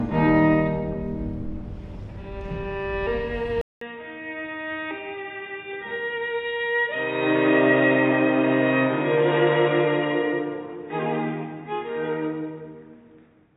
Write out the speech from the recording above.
(no speech)